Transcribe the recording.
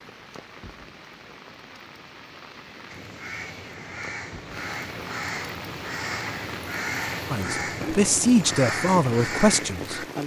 Besieged their father with questions.